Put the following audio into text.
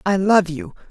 I love you.